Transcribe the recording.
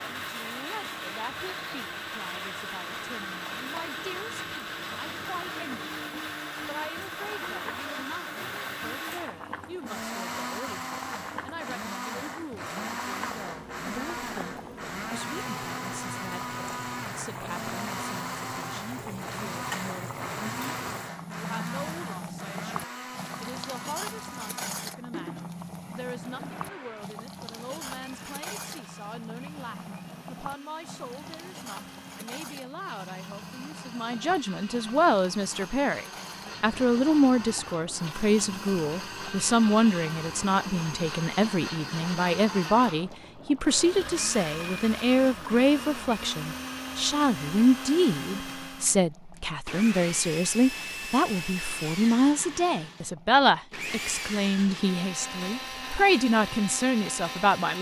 Dreadful that would be, cried Isabella timidly. My dearest Peter, I quite envy you. But I am afraid, Mother, you will not be able to return. You must go to boarding house, and I recommend you good rules before you go. As we can have Mrs. Radcliffe, said Catherine with some hesitation, from the tears and mortification. You have no loss, I assure you. It is the hardest nonsense you can imagine. There is nothing in the world in it but an old man's playing at seesaw and learning Latin. Upon my soul, there is not. I may be allowed, I hope, the use of my judgment as well as Mr. Perry. After a little more discourse in praise of gruel, with some wondering at its not being taken every evening by everybody, he proceeded to say, with an air of grave reflection, "Shall you indeed?" said Catherine very seriously. "That will be 40 miles a day." "Isabella," exclaimed he hastily, "pray do not concern yourself about my